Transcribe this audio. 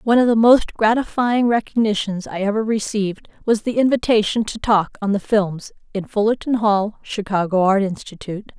One of the most gratifying recognitions I ever received was the invitation to talk on the films in Fullerton Hall, Chicago Art Institute.